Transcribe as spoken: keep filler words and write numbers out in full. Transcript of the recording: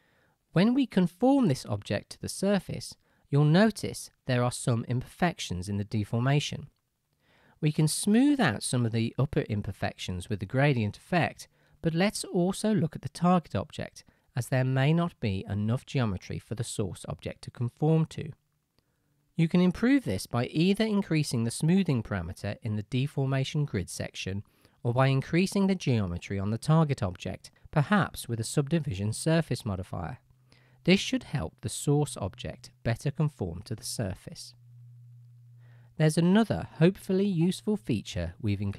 When we conform this object to the surface, you'll notice there are some imperfections in the deformation. We can smooth out some of the upper imperfections with the gradient effect, but let's also look at the target object, as there may not be enough geometry for the source object to conform to. You can improve this by either increasing the smoothing parameter in the deformation grid section or by increasing the geometry on the target object, perhaps with a subdivision surface modifier. This should help the source object better conform to the surface. There's another hopefully useful feature we've included